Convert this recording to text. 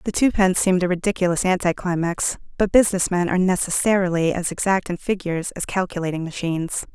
The 2 pence seemed a ridiculous anticlimax, but businessmen are necessarily as exact in figures as calculating machines.